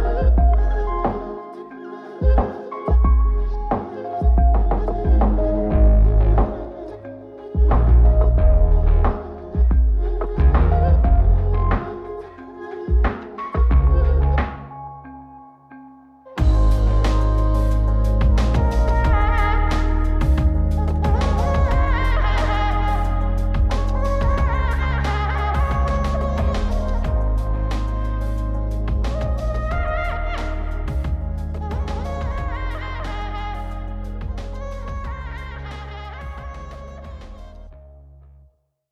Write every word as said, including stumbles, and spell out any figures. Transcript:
(no speech)